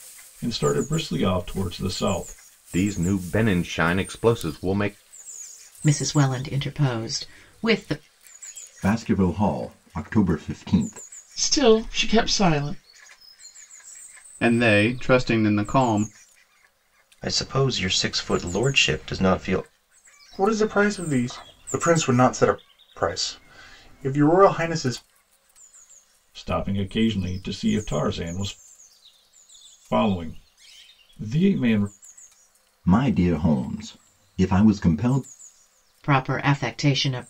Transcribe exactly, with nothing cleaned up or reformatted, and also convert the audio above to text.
and started briskly off towards the south. These new Benenschein explosives will make... Missus Welland interposed, with the... Baskerville Hall, October fifteenth. Still, she kept silent. And they, trusting in the calm... I suppose your six-foot lordship does not feel... What is the price of these? The prince would not set a price. If your Royal Highnesses... Stopping occasionally to see if Tarzan was following. The ape-man... My dear Holmes, if I was compelled... Proper affectation of...